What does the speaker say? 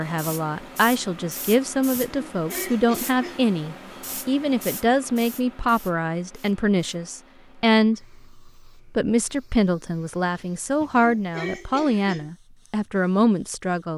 have a lot. I shall just give some of it to folks who don't have any, even if it does make me pauperized and pernicious. But Mr. Pendleton was laughing so hard now that Pollyanna, after a moment's struggle,